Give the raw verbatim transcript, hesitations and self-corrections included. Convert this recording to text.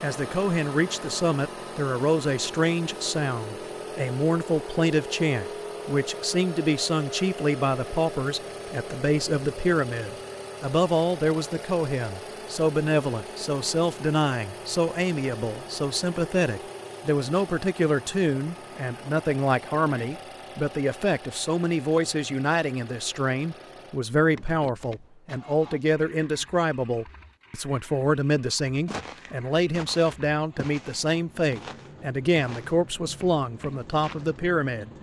As the Kohen reached the summit, there arose a strange sound, a mournful plaintive chant, which seemed to be sung chiefly by the paupers at the base of the pyramid. Above all, there was the Kohen, so benevolent, so self-denying, so amiable, so sympathetic. There was no particular tune, and nothing like harmony, but the effect of so many voices uniting in this strain was very powerful and altogether indescribable. He went forward amid the singing and laid himself down to meet the same fate, and again the corpse was flung from the top of the pyramid.